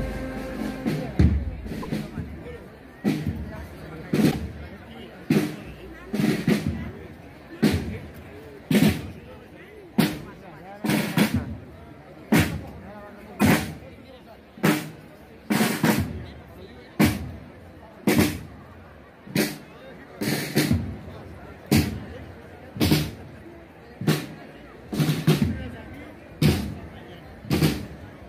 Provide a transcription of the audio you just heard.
(no speech)